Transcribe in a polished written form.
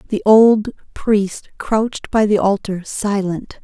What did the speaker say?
The old priest crouched by the altar, silent.